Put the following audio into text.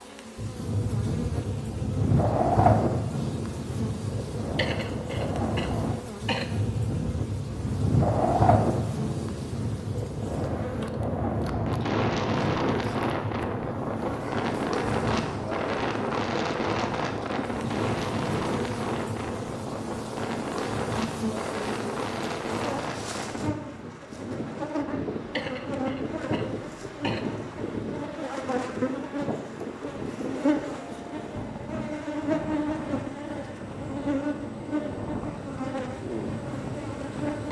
(no speech)